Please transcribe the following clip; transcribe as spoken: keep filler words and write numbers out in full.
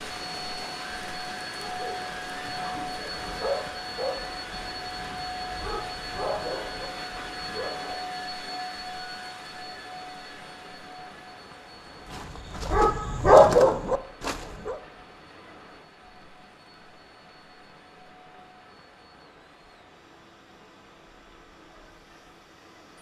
(no speech)